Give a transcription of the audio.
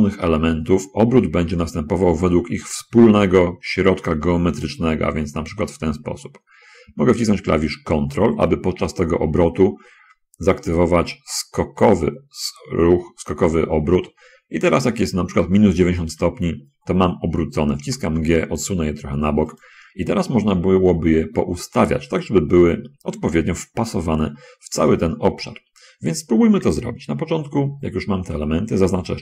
elementów obrót będzie następował według ich wspólnego środka geometrycznego, a więc na przykład w ten sposób. Mogę wcisnąć klawisz Ctrl, aby podczas tego obrotu zaktywować skokowy ruch, skokowy obrót. I teraz jak jest na przykład minus 90 stopni, to mam obrócone. Wciskam G, odsunę je trochę na bok i teraz można byłoby je poustawiać, tak żeby były odpowiednio wpasowane w cały ten obszar. Więc spróbujmy to zrobić. Na początku, jak już mam te elementy, zaznaczę